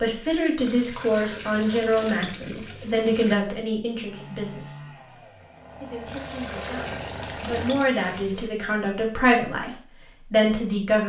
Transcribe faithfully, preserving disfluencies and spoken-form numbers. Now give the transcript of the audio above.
but fitter to discourse on general maxims than to conduct any intricate business. His intentions were just, but more adapted to the conduct of private life than to the government